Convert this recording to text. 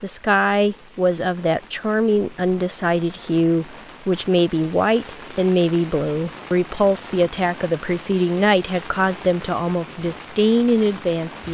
The sky was of that charming, undecided hue, which may be white and may be blue. Repulsed the attack of the preceding night had caused them to almost disdain in advance the